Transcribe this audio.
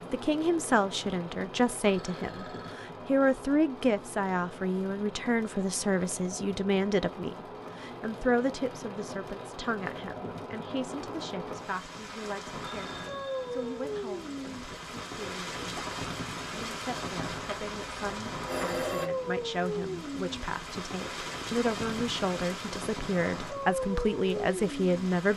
If the king himself should enter, just say to him, 'Here are 3 gifts I offer you in return for the services you demanded of me,' and throw the tips of the serpent's tongue at him, and hasten to the ship as fast as your legs could carry you." So he went home and set sail, hoping that some accident might show him which path to take. And over his shoulder he disappeared as completely as if he had never